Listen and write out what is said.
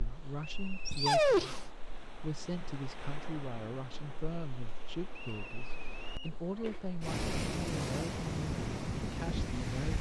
Russian workers were sent to this country by a Russian firm of ship builders in order that they might pay the American Navy to catch the American